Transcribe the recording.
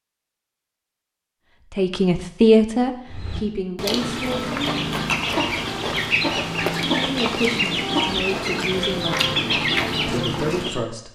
Taking a theatre, keeping graceful, using the very first